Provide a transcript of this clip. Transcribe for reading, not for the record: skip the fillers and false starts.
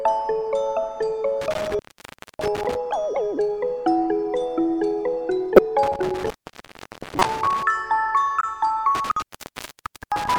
(no speech)